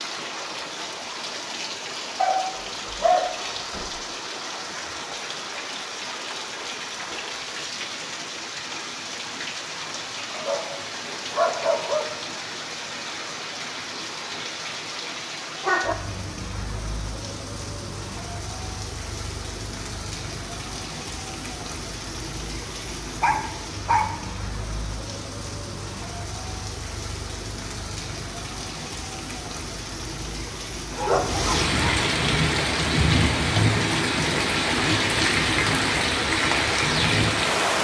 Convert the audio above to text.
(no speech)